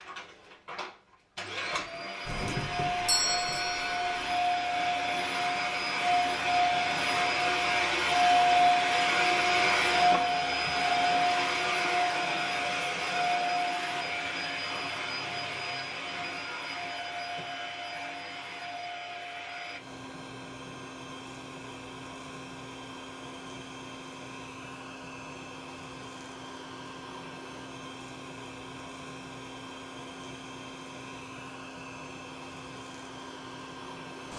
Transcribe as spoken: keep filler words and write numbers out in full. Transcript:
(no speech)